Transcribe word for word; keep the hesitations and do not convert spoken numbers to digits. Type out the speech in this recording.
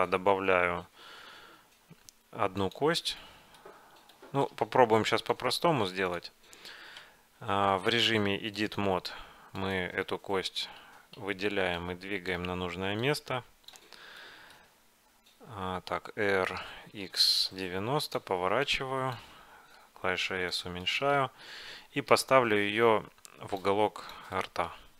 добавляю одну кость. Ну, попробуем сейчас по-простому сделать. В режиме Edit Mode мы эту кость выделяем и двигаем на нужное место. Так, эр икс девяносто поворачиваю, клавиша S уменьшаю и поставлю ее в уголок рта.